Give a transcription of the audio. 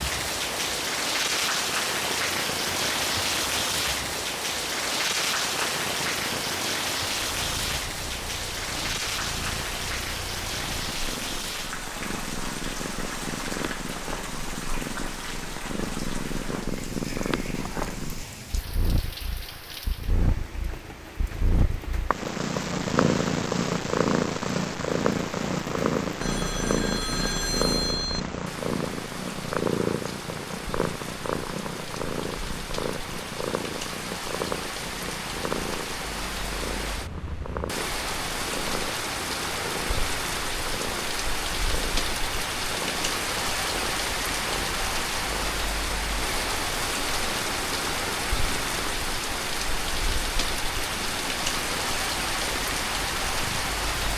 (no speech)